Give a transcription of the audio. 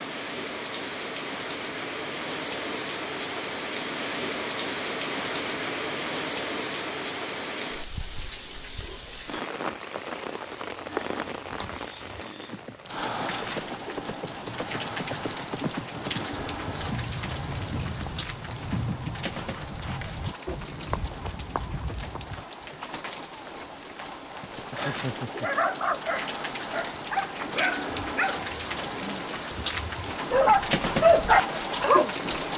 (no speech)